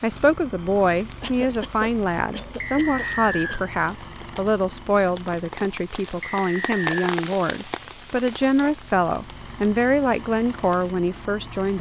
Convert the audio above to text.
I spoke of the boy. He is a fine lad, somewhat haughty perhaps, a little spoiled by the country people calling him the young lord, but a generous fellow, and very like Glencore when he first joined